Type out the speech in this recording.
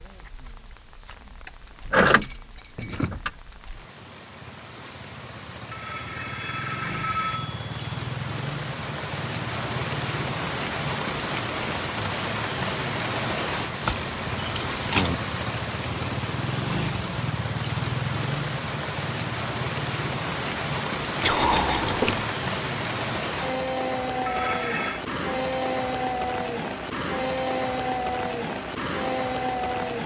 (no speech)